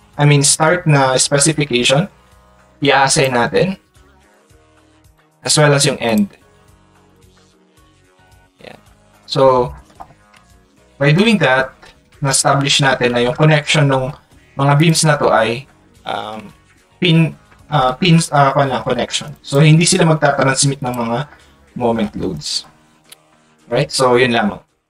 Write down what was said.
start na specification, i-assign natin, as well as yung end. Yan. So, by doing that, na-establish natin na yung connection ng mga beams na to ay connection. So, hindi sila magtatransmit ng mga moment loads. Right? So, yun lamang.